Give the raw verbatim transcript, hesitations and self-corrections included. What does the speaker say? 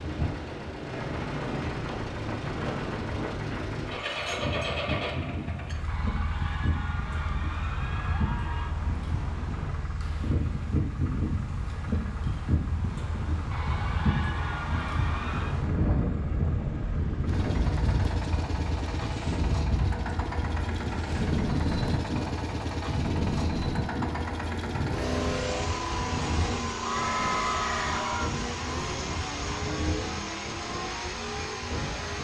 (no speech)